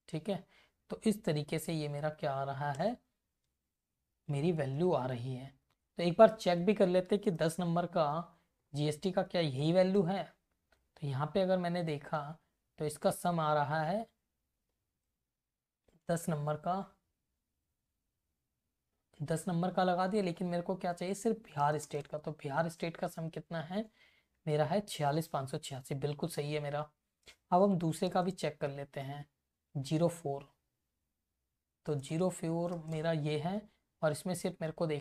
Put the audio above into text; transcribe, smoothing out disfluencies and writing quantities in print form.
ठीक है। तो इस तरीके से ये मेरा क्या आ रहा है, मेरी वैल्यू आ रही है। तो एक बार चेक भी कर लेते कि 10 नंबर का जीएसटी का क्या यही वैल्यू है। तो यहाँ पे अगर मैंने देखा तो इसका सम आ रहा है 10 नंबर का लगा दिया, लेकिन मेरे को क्या चाहिए, सिर्फ बिहार स्टेट का। तो बिहार स्टेट का सम कितना है, मेरा है 46,586, बिल्कुल सही है मेरा। अब हम दूसरे का भी चेक कर लेते हैं, 04। तो 04 मेरा ये है, और इसमें सिर्फ मेरे को